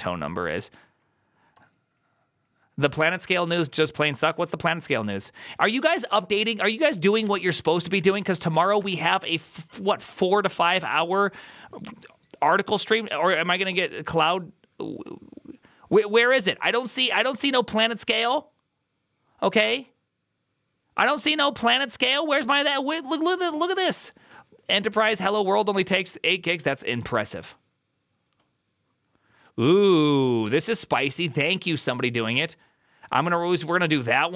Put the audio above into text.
tone number is. The Planet Scale news just plain suck. What's the Planet Scale news? Are you guys updating? Are you guys doing what you're supposed to be doing? Because tomorrow we have a, 4 to 5 hour article stream? Or am I going to get cloud? Where is it? I don't see no Planet Scale. Okay? I don't see no Planet Scale. Where's my that? Look at this. Enterprise Hello World only takes 8 gigs. That's impressive. Ooh, this is spicy. Thank you, somebody doing it. We're gonna do that one.